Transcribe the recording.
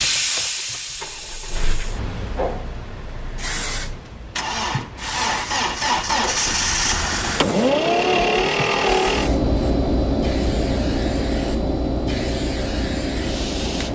(no speech)